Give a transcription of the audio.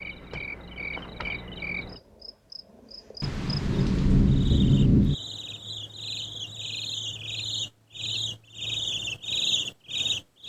(no speech)